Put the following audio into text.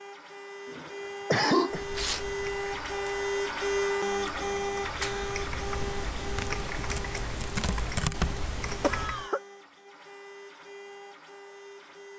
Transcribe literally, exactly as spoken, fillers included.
(no speech)